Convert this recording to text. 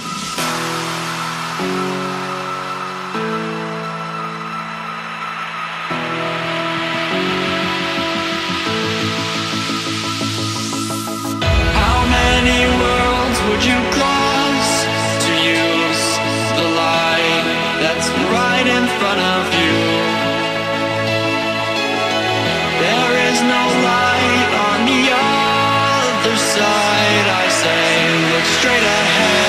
Straight ahead.